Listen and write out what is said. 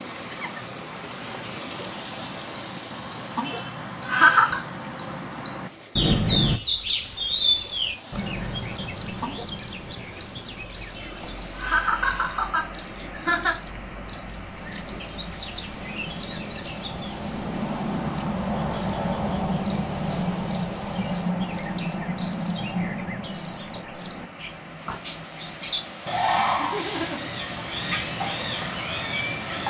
(no speech)